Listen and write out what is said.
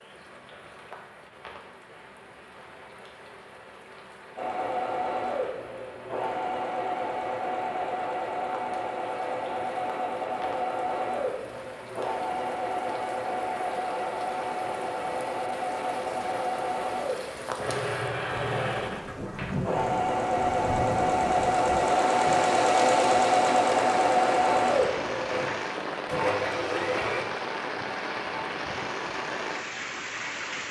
(no speech)